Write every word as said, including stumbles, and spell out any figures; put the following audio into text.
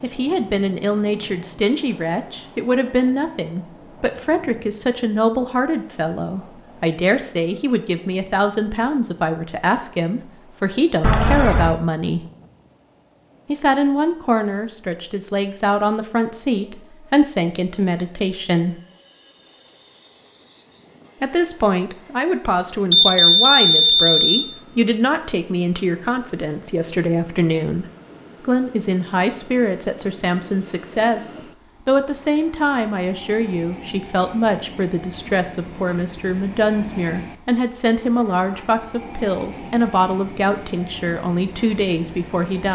If he had been an ill-natured, stingy wretch, it would have been nothing; but Frederick is such a noble-hearted fellow. I dare say he would give me a thousand pounds if I were to ask him, for he don't care about money." He sat in one corner, stretched his legs out on the front seat, and sank into meditation. "At this point I would pause to inquire why, Miss Brodie, you did not take me into your confidence yesterday afternoon." Glen is in high spirits at Sir Sampson's success, though at the same time, I assure you, she felt much for the distress of poor Mister Dunsmuir, and had sent him a large box of pills and a bottle of gout tincture only two days before he died.